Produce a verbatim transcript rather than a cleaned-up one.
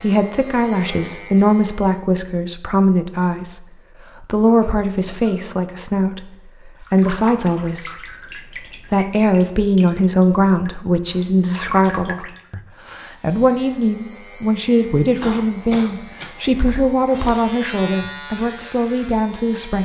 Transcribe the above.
He had thick eyelashes, enormous black whiskers, prominent eyes, the lower part of his face like a snout, and besides all this, that air of being on his own ground, which is indescribable. And one evening, when she had waited for him in vain, she put her water pot on her shoulder and went slowly down to the spring.